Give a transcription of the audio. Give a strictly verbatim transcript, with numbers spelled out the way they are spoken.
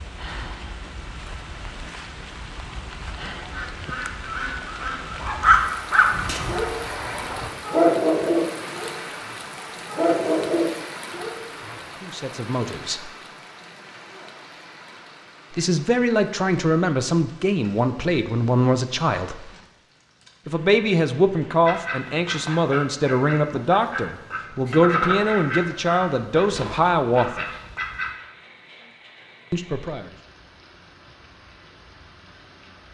Sets of motives. This is very like trying to remember some game one played when one was a child. If a baby has whooping cough, an anxious mother, instead of ringing up the doctor, will go to the piano and give the child a dose of Hiawatha. Proprietor.